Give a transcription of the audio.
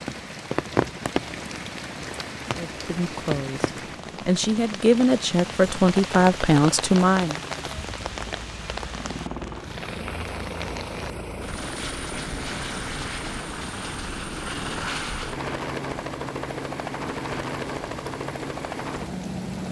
Couldn't close, and she had given a check for £25 to mine.